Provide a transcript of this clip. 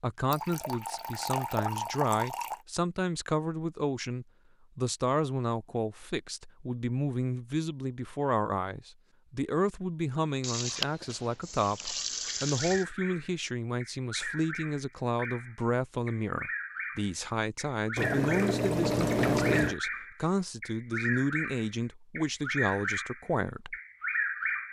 A continent would be sometimes dry, sometimes covered with ocean. The stars we now call fixed would be moving visibly before our eyes. The Earth would be humming on its axis like a top, and the whole of human history might seem as fleeting as a cloud of breath on a mirror. These high tides of enormously distant past ages constitute the denuding agent which the geologist required.